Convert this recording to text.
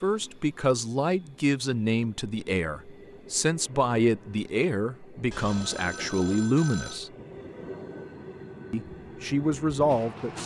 First, because light gives a name to the air, since by it the air becomes actually luminous. She was resolved that